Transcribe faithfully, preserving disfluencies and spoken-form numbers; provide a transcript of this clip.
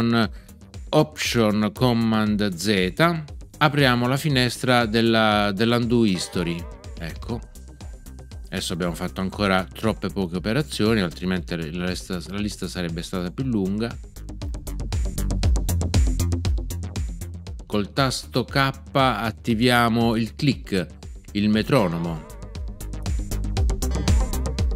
Option Command Z apriamo la finestra della, dell'undo history. Ecco, adesso abbiamo fatto ancora troppe poche operazioni, altrimenti la lista, la lista sarebbe stata più lunga. Col tasto K attiviamo il click, il metronomo.